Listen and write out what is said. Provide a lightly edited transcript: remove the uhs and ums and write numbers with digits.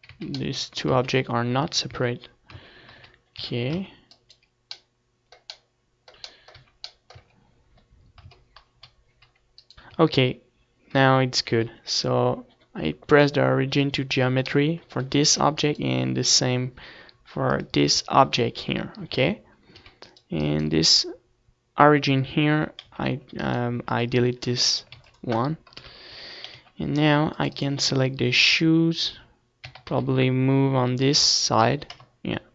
these two objects are not separate. Okay. Okay, now it's good. So I press the origin to geometry for this object and the same for this object here. Okay, and this origin here, I delete this one, and now I can select the shoes, probably move on this side. Yeah,